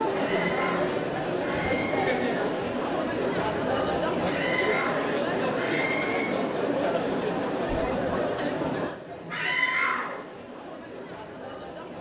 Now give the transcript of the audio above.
(no speech)